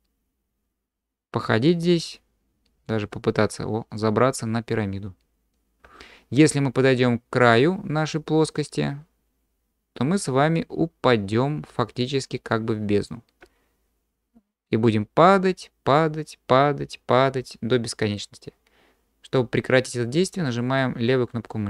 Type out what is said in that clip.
походить здесь, даже попытаться забраться на пирамиду. Если мы подойдем к краю нашей плоскости, то мы с вами упадем фактически как бы в бездну. И будем падать, падать, падать, падать до бесконечности. Чтобы прекратить это действие, нажимаем левую кнопку мыши.